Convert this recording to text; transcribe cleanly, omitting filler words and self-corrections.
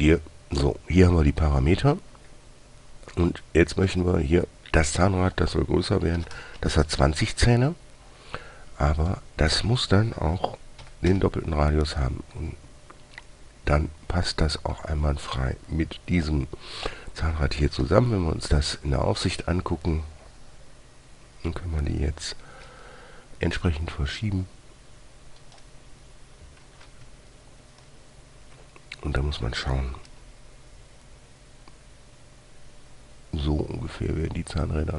Hier, so, hier haben wir die Parameter. Und jetzt möchten wir hier, das Zahnrad, das soll größer werden. Das hat 20 Zähne. Aber das muss dann auch den doppelten Radius haben. Und dann passt das auch einwandfrei mit diesem Zahnrad hier zusammen. Wenn wir uns das in der Aufsicht angucken, dann können wir die jetzt entsprechend verschieben. Und da muss man schauen. So ungefähr werden die Zahnräder